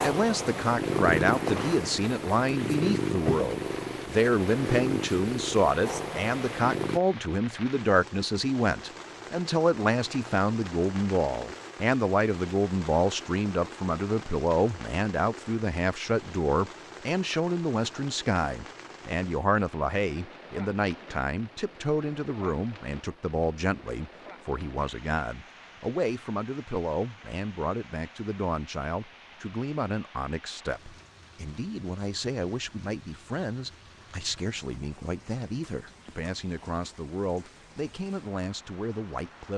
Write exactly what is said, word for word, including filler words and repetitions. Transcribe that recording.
At last the cock cried out that he had seen it lying beneath the world. There Limpang Tung sought it, and the cock called to him through the darkness as he went, until at last he found the golden ball. And the light of the golden ball streamed up from under the pillow, and out through the half-shut door, and shone in the western sky. And Yoharneth Lahai, in the night time, tiptoed into the room, and took the ball gently, for he was a god, away from under the pillow, and brought it back to the Dawnchild, to gleam on an onyx step. Indeed, when I say I wish we might be friends, I scarcely mean quite that either. Passing across the world, they came at last to where the white cliff